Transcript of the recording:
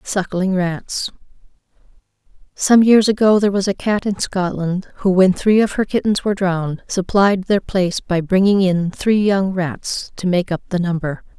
Suckling rats. Some years ago there was a cat in Scotland who, when 3 of her kittens were drowned, supplied their place by bringing in 3 young rats to make up the number.